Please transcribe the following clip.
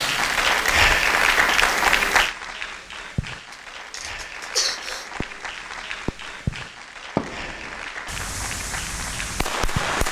(no speech)